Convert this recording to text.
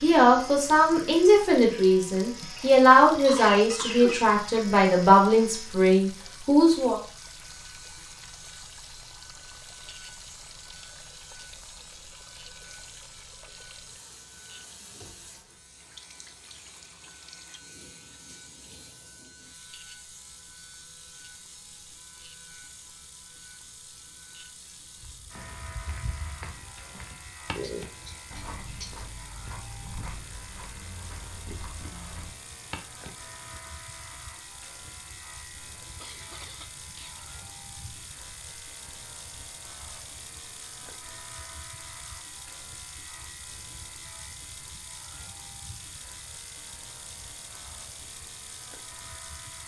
Here, for some indefinite reason, he allowed his eyes to be attracted by the bubbling spring whose water